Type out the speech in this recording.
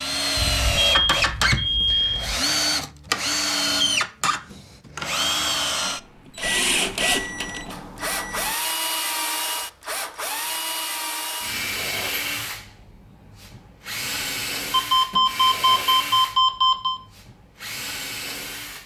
(no speech)